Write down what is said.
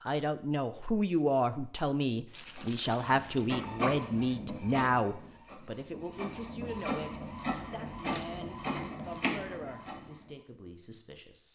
I don't know who you are who tell me we shall have to eat red meat now. But if it will interest you to know it, that man is the murderer. Unmistakably suspicious.